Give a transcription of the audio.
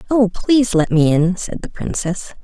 "Oh, please let me in," said the princess.